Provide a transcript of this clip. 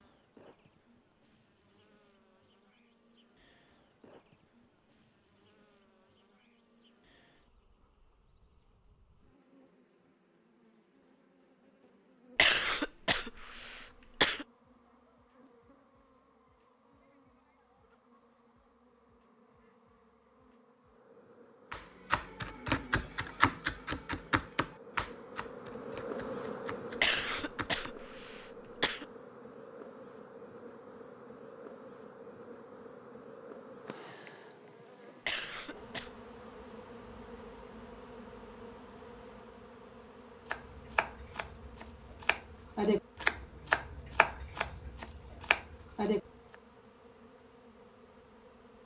(no speech)